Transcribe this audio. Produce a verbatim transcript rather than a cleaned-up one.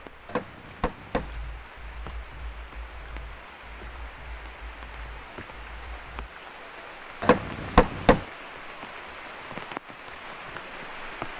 (no speech)